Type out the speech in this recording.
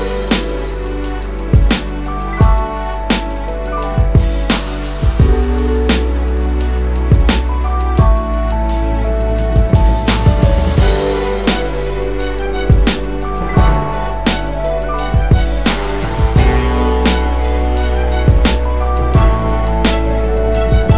(no speech)